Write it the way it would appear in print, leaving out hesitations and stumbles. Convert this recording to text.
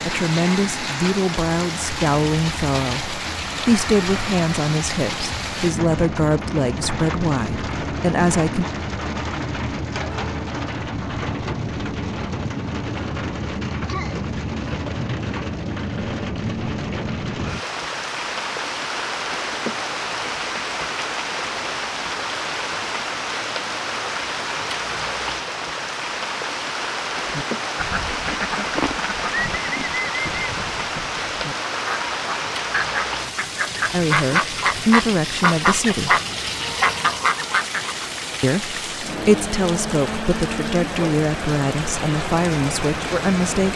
a tremendous, beetle-browed, scowling fellow. He stood with hands on his hips, his leather-garbed legs spread wide, and as I carry her in the direction of the city. Here, its telescope with the trajectory apparatus and the firing switch were unmistakable.